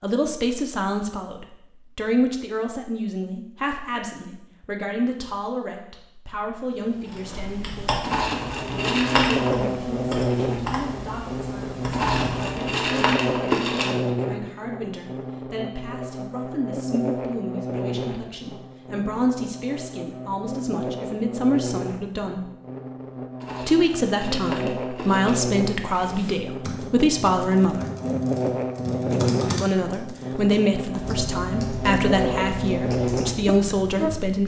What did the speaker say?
A little space of silence followed, during which the Earl sat musingly, half absently, regarding the tall, erect, powerful young figure standing before during hard winter that had passed and roughened the smooth bloom of his boyish complexion, and bronzed his fair skin almost as much as a midsummer sun would have done. 2 weeks of that time Miles spent at Crosby Dale with his father and mother. One another, when they met for the first time, after that half year which the young soldier had spent in